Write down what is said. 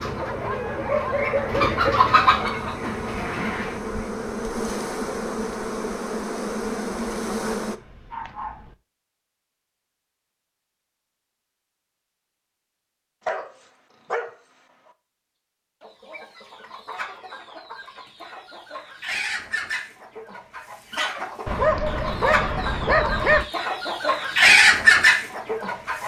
(no speech)